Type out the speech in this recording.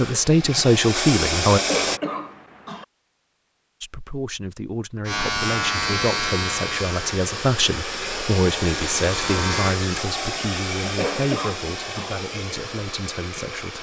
But the state of social feeling, however, proportion of the ordinary population to adopt homosexuality as a fashion, or it may be said the environment was peculiarly favourable to the development of latent homosexual